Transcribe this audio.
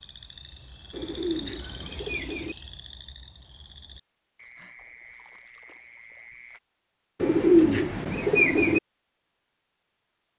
(no speech)